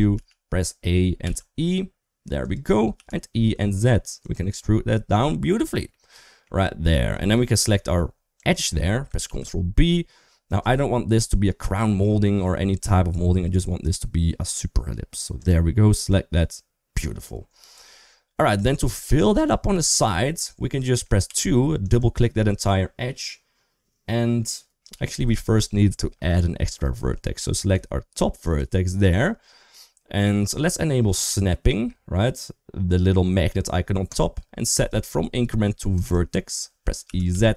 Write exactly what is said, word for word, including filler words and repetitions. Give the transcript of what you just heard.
you press A and E. There we go. And E and Z. We can extrude that down beautifully. Right there. And then we can select our edge there. Press Control B. Now, I don't want this to be a crown molding or any type of molding. I just want this to be a super ellipse. So there we go. Select that. Beautiful. All right, then to fill that up on the sides, we can just press two, double click that entire edge. And actually, we first need to add an extra vertex. So select our top vertex there. And let's enable snapping, right? The little magnet icon on top, and set that from increment to vertex. Press E Z.